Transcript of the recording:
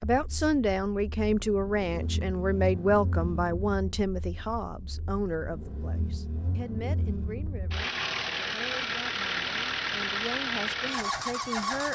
About sundown we came to a ranch and were made welcome by one Timothy Hobbs, owner of the place. We had met in Green River, married that morning, and the young husband was taking her